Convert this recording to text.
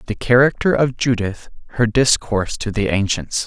The character of Judith, her discourse to the ancients.